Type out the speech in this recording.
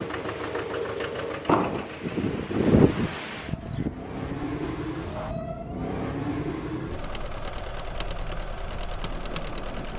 (no speech)